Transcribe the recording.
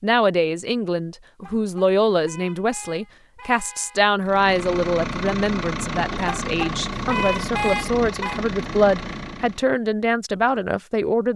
Nowadays, England, whose Loyola is named Wesley, casts down her eyes a little at the remembrance of that past age. Surrounded by the circle of swords and covered with blood, had turned and danced about enough, they ordered